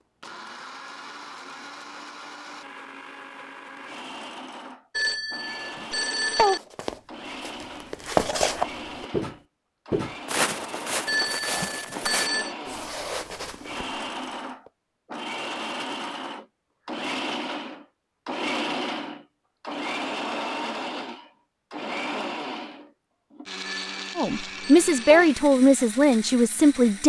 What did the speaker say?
Mrs. Barry told Mrs. Lynn she was simply